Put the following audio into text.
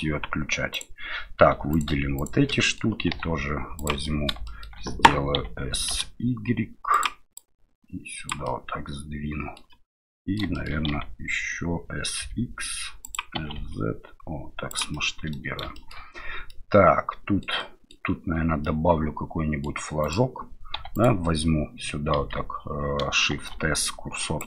ее отключать. Так, выделим вот эти штуки. Тоже возьму, сделаю SY. И сюда вот так сдвину. И, наверное, еще SX, SZ. Вот так смасштабируем. Так, тут, наверное, добавлю какой-нибудь флажок. Да, возьму сюда вот так Shift-S, курсор